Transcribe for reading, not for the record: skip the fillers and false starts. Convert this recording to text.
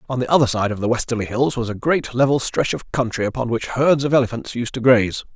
On the other side of the westerly hills was a great level stretch of country upon which herds of elephants used to graze.